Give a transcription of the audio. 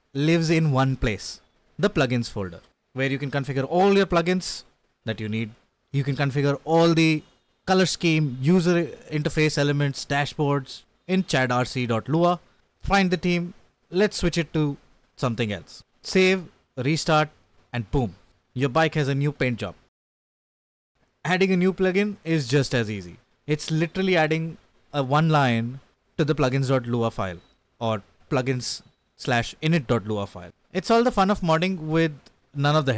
lives in one place, the plugins folder, where you can configure all your plugins that you need. You can configure all the color scheme, user interface elements, dashboards in chatrc.lua. Find the theme. Let's switch it to something else. Save, restart, and boom, your bike has a new paint job. Adding a new plugin is just as easy. It's literally adding a one line to the plugins.lua file or plugins/init.lua file. It's all the fun of modding with none of the